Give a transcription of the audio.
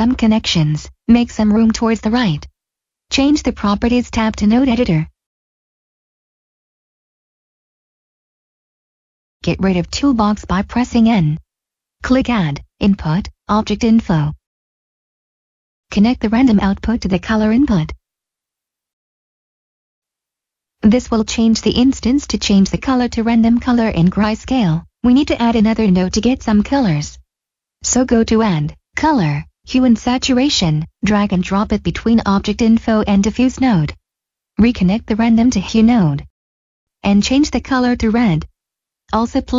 some connections, make some room towards the right. Change the Properties tab to Node Editor. Get rid of Toolbox by pressing N. Click Add, Input, Object Info. Connect the random output to the color input. This will change the instance to change the color to random color in Grayscale. We need to add another node to get some colors. So go to Add, Color, Hue and Saturation, drag and drop it between Object Info and Diffuse node. Reconnect the Random to Hue node. And change the color to red. Also